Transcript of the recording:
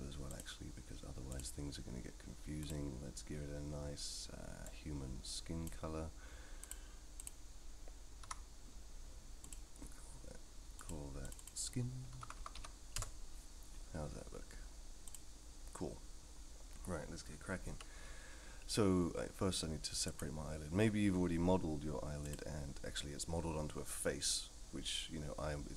as well, actually, because otherwise things are going to get confusing. Let's give it a nice human skin color. Call that skin. How's that look? Cool. Right, let's get cracking. So first I need to separate my eyelid. Maybe you've already modeled your eyelid and actually it's modeled onto a face, which, you know,